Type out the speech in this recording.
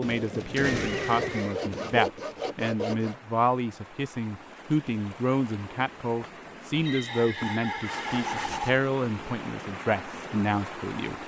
made his appearance in the costume of Macbeth, and amid volleys of hissing, hooting, groans, and catcalls, seemed as though he meant to speak a sterile and pointless address announced for the occasion.